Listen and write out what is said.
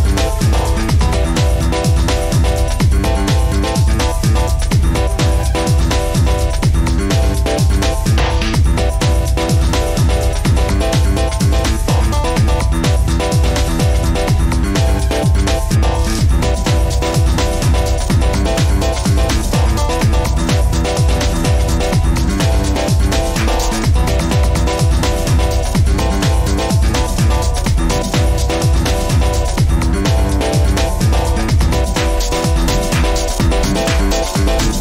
(no speech)